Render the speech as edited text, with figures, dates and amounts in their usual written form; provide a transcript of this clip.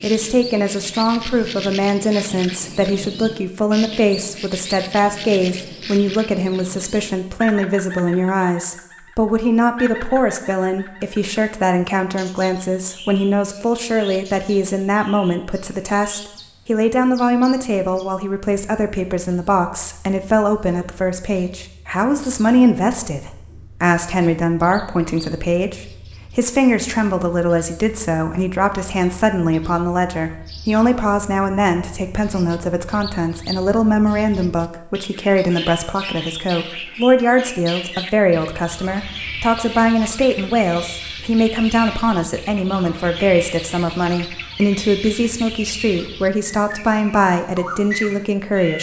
It is taken as a strong proof of a man's innocence that he should look you full in the face with a steadfast gaze when you look at him with suspicion plainly visible in your eyes. But would he not be the poorest villain if he shirked that encounter of glances when he knows full surely that he is in that moment put to the test? He laid down the volume on the table while he replaced other papers in the box, and it fell open at the first page. "How is this money invested?" asked Henry Dunbar, pointing to the page. His fingers trembled a little as he did so, and he dropped his hand suddenly upon the ledger. He only paused now and then to take pencil notes of its contents in a little memorandum book which he carried in the breast pocket of his coat. "Lord Yarsfield, a very old customer, talks of buying an estate in Wales. He may come down upon us at any moment for a very stiff sum of money." And into a busy, smoky street, where he stopped by and by at a dingy-looking courier